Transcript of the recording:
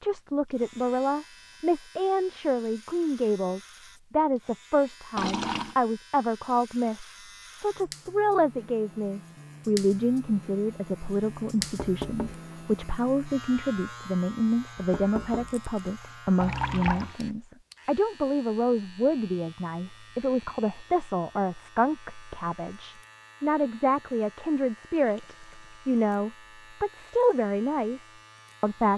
Just look at it, Marilla. Miss Anne Shirley, Green Gables. That is the first time I was ever called Miss. Such a thrill as it gave me. Religion considered as a political institution, which powerfully contributes to the maintenance of a democratic republic amongst the Americans. I don't believe a rose would be as nice if it was called a thistle or a skunk cabbage. Not exactly a kindred spirit, you know, but still very nice. In fact,